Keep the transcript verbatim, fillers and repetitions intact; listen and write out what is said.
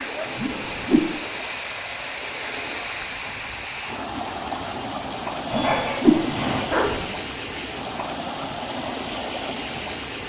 (no speech)